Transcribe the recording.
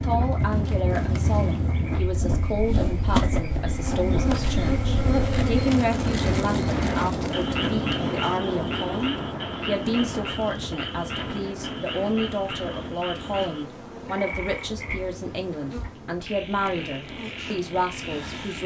Tall, angular, and solemn, he was as cold and impassive as the stones of his church. Taking refuge in London after the defeat of the army of Comyn, he had been so fortunate as to please the only daughter of Lord Holland, one of the richest peers in England, and he had married her, these rascals whose